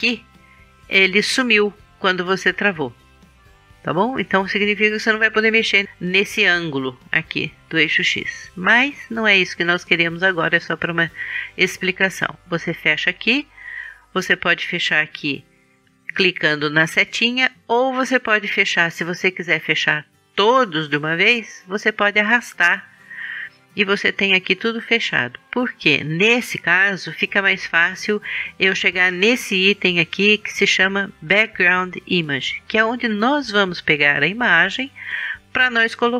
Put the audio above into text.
aqui, ele sumiu quando você travou. Tá bom? Então significa que você não vai poder mexer nesse ângulo aqui do eixo X. Mas não é isso que nós queremos agora, é só para uma explicação. Você fecha aqui, você pode fechar aqui clicando na setinha, ou você pode fechar, se você quiser fechar todos de uma vez, você pode arrastar e você tem aqui tudo fechado. Porque nesse caso fica mais fácil eu chegar nesse item aqui que se chama Background Image, que é onde nós vamos pegar a imagem para nós colocar